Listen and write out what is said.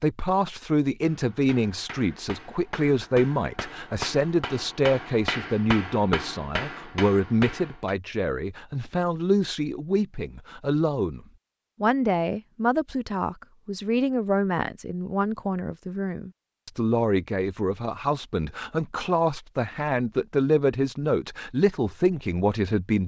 They passed through the intervening streets as quickly as they might, ascended the staircase of the new domicile, were admitted by Jerry, and found Lucy weeping, alone. One day, Mother Plutarque was reading a romance in one corner of the room. Lorry gave her of her husband, and clasped the hand that delivered his note, little thinking what it had been